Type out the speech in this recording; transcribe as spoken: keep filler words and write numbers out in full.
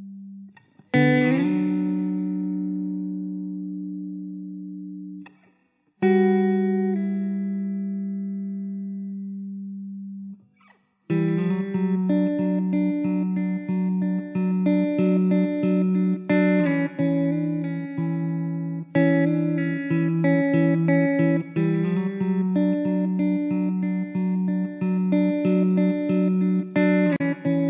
(no speech)